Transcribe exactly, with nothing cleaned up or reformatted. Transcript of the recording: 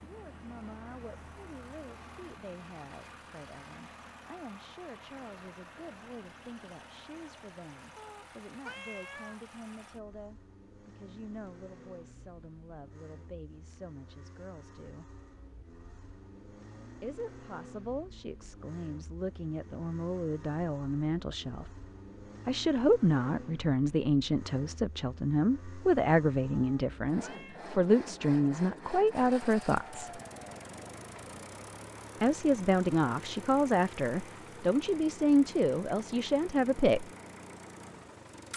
"Look, Mamma, what pretty little feet they have," cried Ellen. "I am sure Charles was a good boy to think about shoes for them. Was it not very kind of him, Matilda? Because you know little boys seldom love little babies so much as girls do." "Is it possible?" she exclaims, looking at the ormolu dial on the mantel-shelf. "I should hope not," returns the ancient toast of Cheltenham, with aggravating indifference, for lute-string is not quite out of her thoughts. As he is bounding off, she calls after, "Don't you be staying too, else you shan't have a pick."